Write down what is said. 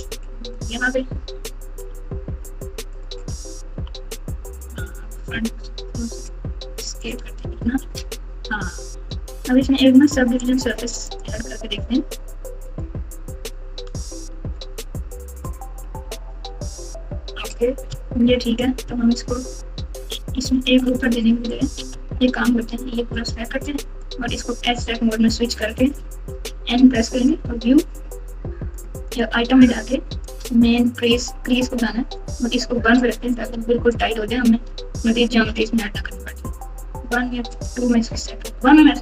यहाँ पे स्केप करते हैं ना। हाँ, अब इसमें एक ना सब डिवीजन सरफेस ऐड करके देखते हैं। ओके, ये ठीक है। तो हम इसको इसमें एक ऊपर देने के लिए ये काम करते हैं, ये पूरा सेलेक्ट करते हैं और इसको एब्स्ट्रैक्ट मोड में स्विच करके एन प्रेस करेंगे और व्यू या आइटम में जाके मेन क्रीज को बनाना है और इसको 1 पे रखते हैं ताकि बिल्कुल टाइट हो जाए, हमें मजीद ज्यामिति इसमें ऐड ना करनी पड़े। 1 या 2 में इसको सेट 1 में